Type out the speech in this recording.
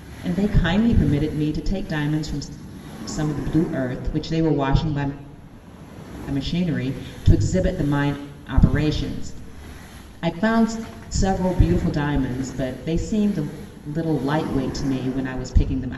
and they kindly permitted me to take diamonds from some of the blue earth, which they were washing by machinery, to exhibit the mine operations. I found several beautiful diamonds, but they seemed a little lightweight to me when I was picking them